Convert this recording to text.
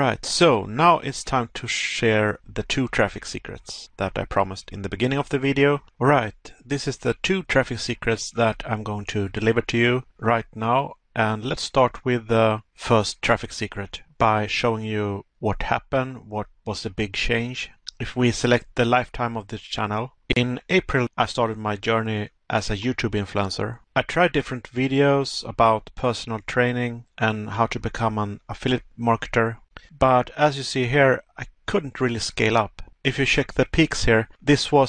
Right, so now it's time to share the 2 traffic secrets that I promised in the beginning of the video. Alright, this is the 2 traffic secrets that I'm going to deliver to you right now. And let's start with the first traffic secret by showing you what happened, what was the big change. If we select the lifetime of this channel, in April I started my journey as a YouTube influencer. I tried different videos about personal training and how to become an affiliate marketer. But as you see here, I couldn't really scale up. If you check the peaks here, this was